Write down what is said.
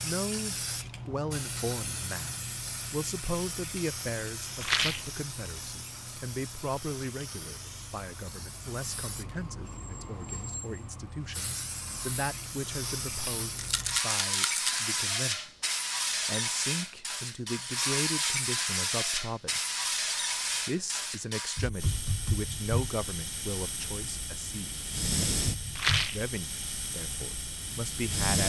No well-informed man will suppose that the affairs of such a confederacy can be properly regulated by a government less comprehensive in its organs or institutions than that which has been proposed by the Convention, and sink into the degraded condition of a province. This is an extremity to which no government will of choice accede. Revenue, therefore, must be had